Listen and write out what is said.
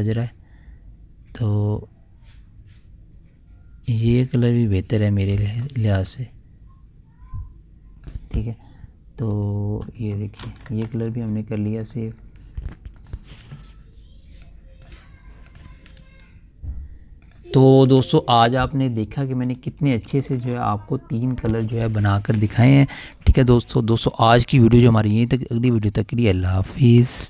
बज रहा है, तो ये कलर भी बेहतर है मेरे लिहाज से, ठीक है। तो ये देखिए ये कलर भी हमने कर लिया सेव। तो दोस्तों आज आपने देखा कि मैंने कितने अच्छे से जो है आपको 3 कलर जो है बनाकर दिखाए हैं, ठीक है दोस्तों। आज की वीडियो जो हमारी यहीं तक, अगली वीडियो तक के लिए अल्लाह हाफिज़।